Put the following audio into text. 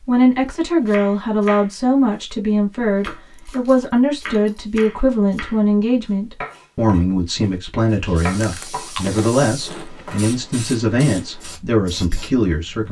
When an Exeter girl had allowed so much to be inferred, it was understood to be equivalent to an engagement. Forming would seem explanatory enough. Nevertheless, in instances of ants, there are some peculiar circumstances.